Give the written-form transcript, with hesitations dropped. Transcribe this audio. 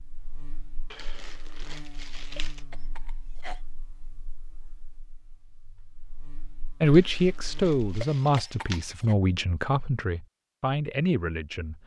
and which he extolled as a masterpiece of Norwegian carpentry. Find any religion,